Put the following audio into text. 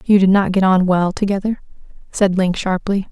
You did not get on well together, said Link sharply.